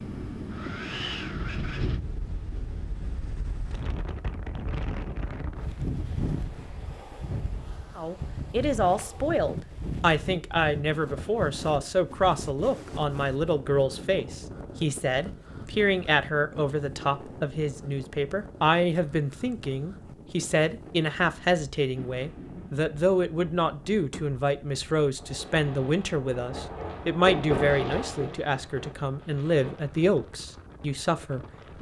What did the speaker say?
It is all spoiled. I think I never before saw so cross a look on my little girl's face, he said, peering at her over the top of his newspaper. I have been thinking, he said in a half-hesitating way, that though it would not do to invite Miss Rose to spend the winter with us, it might do very nicely to ask her to come and live at the Oaks. You suffer